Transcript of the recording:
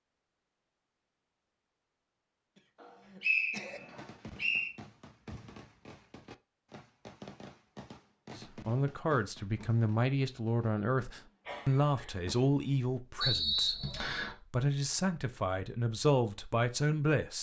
On the cards to become the mightiest lord on earth. In laughter is all evil present, but it is sanctified and absolved by its own bliss.